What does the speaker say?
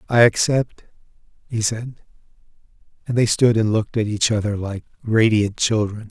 "I accept," he said. And they stood and looked at each other like radiant children.